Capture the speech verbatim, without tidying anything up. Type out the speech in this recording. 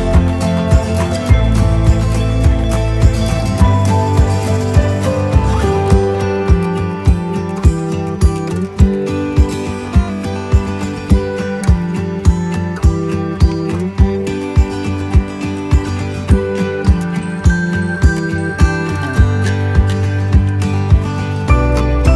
(no speech)